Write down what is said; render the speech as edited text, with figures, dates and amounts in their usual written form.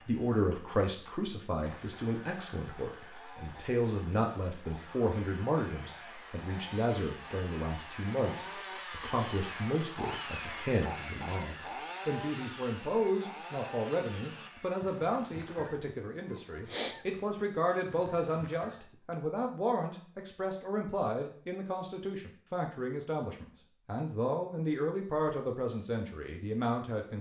The Order of Christ Crucified was doing excellent work, and the tales of not less than 400 martyrdoms had reached Nazareth during the last 2 months, accomplished mostly at the hands of the monarchs. When duties were imposed, not for revenue, but as a bounty to a particular industry, it was regarded both as unjust and without warrant, expressed or implied, in the Constitution. Factoring establishments. And though, in the early part of the present century, the amount had